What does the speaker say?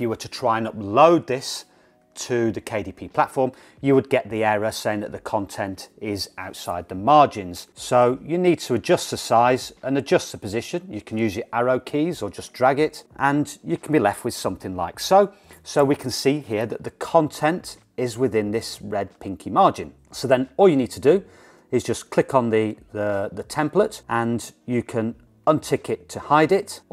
you were to try and upload this to the KDP platform, you would get the error saying that the content is outside the margins. So you need to adjust the size and adjust the position. You can use your arrow keys or just drag it, and you can be left with something like so. So we can see here that the content is within this red pinky margin. So then all you need to do is just click on the template, and you can untick it to hide it,